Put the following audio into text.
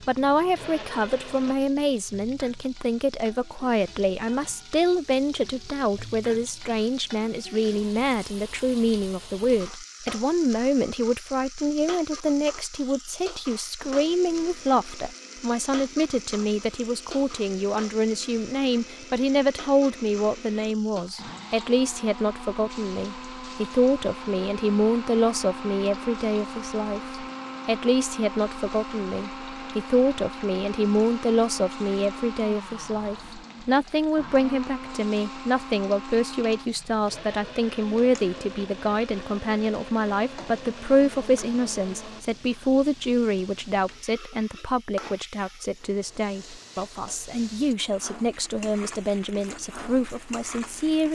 But now I have recovered from my amazement and can think it over quietly. I must still venture to doubt whether this strange man is really mad in the true meaning of the word. At one moment he would frighten you, and at the next he would set you screaming with laughter. My son admitted to me that he was courting you under an assumed name, but he never told me what the name was. At least he had not forgotten me. He thought of me, and he mourned the loss of me every day of his life. At least he had not forgotten me. He thought of me, and he mourned the loss of me every day of his life. Nothing will bring him back to me. Nothing will persuade you stars that I think him worthy to be the guide and companion of my life, but the proof of his innocence, set before the jury which doubts it, and the public which doubts it to this day. Belfast, and you shall sit next to her, Mr. Benjamin, as a proof of my sincere